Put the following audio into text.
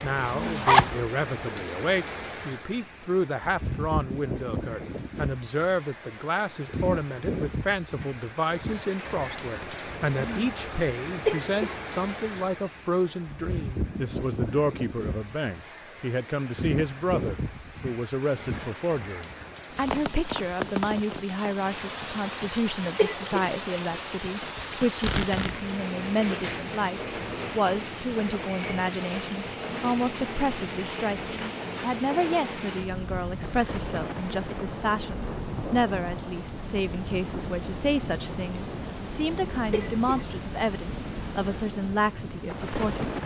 Now, being irrevocably awake, you peep through the half-drawn window curtain and observe that the glass is ornamented with fanciful devices in frostwork, and that each page presents something like a frozen dream. This was the doorkeeper of a bank. He had come to see his brother, who was arrested for forgery. And her picture of the minutely hierarchical constitution of the society of that city, which she presented to him in many different lights, was, to Winterbourne's imagination, almost oppressively striking. He had never yet heard a young girl express herself in just this fashion. Never, at least, save in cases where to say such things seemed a kind of demonstrative evidence of a certain laxity of deportment.